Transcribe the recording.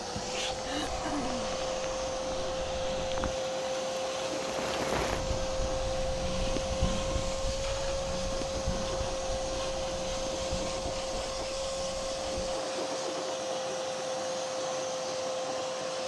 (no speech)